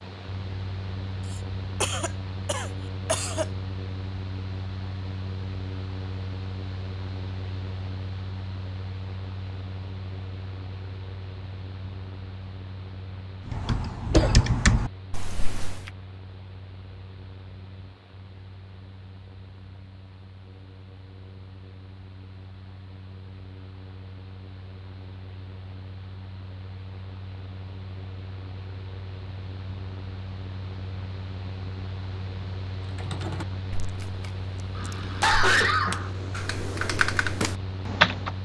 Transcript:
(no speech)